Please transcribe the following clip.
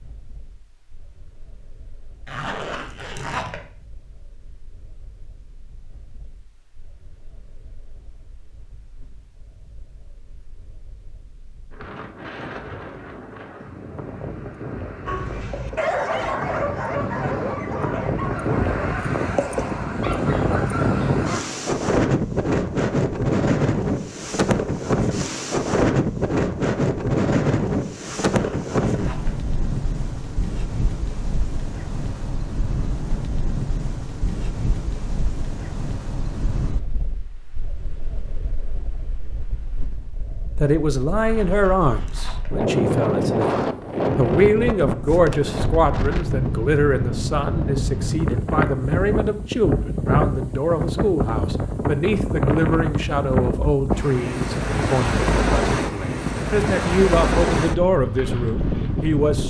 That it was lying in her arms when she fell asleep. The wheeling of gorgeous squadrons that glitter in the sun is succeeded by the merriment of children round the door of a schoolhouse, beneath the glimmering shadow of old trees at the corner of the pleasant lane. As Nekhludoff opened the door of this room, he was